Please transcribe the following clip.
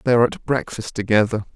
They're at breakfast together.